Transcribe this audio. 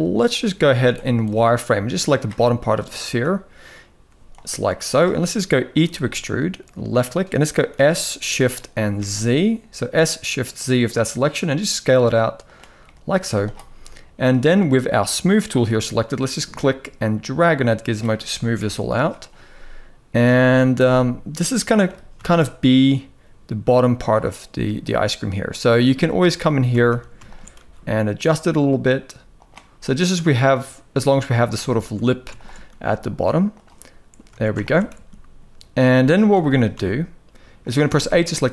Let's just go ahead and wireframe, just select the bottom part of the sphere. It's like so, and let's just go E to extrude, left click, and let's go S, Shift, and Z. So S, Shift, Z of that selection, and just scale it out like so. And then with our smooth tool here selected, let's just click and drag on that gizmo to smooth this all out. And this is kind of be the bottom part of the ice cream here. So you can always come in here and adjust it a little bit. So just as long as we have the sort of lip at the bottom, there we go. And then what we're going to do is we're going to press A to select